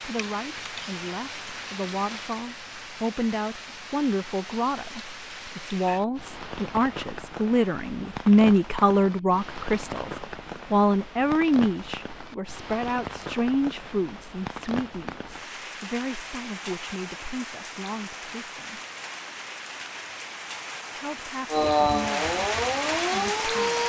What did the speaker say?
To the right and left of the waterfall opened out a wonderful grotto, its walls and arches glittering with many-colored rock crystals, while in every niche were spread out strange fruits and sweetmeats, the very sight of which made the princess long to taste them. Count passed through the